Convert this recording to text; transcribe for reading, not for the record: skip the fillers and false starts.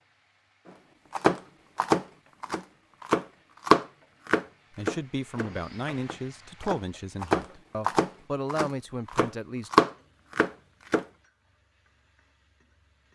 and should be from about 9 inches to 12 inches in height. But allow me to imprint at least